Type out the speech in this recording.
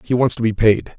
He wants to be paid.